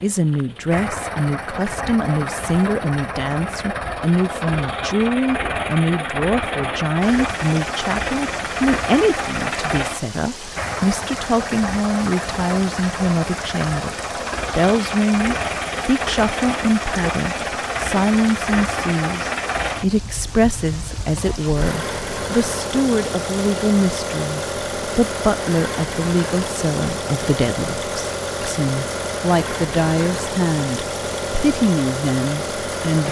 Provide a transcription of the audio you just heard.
is a new dress, a new costume, a new singer, a new dancer, a new form of jewelry, a new dwarf or giant, a new chapel, new anything to be set up, Mr. Tulkinghorn retires into another chamber. Bells ring, feet shuffle and patter, silence ensues. It expresses, as it were, the steward of the legal mysteries, the butler at the legal cellar of the deadlocks. Like the dyer's hand, pity me then, and